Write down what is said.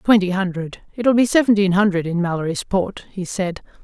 "2000. It'll be 1700 in Mallory's port," he said.